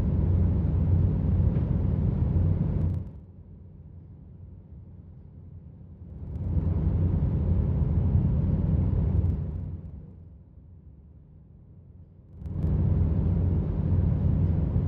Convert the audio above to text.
(no speech)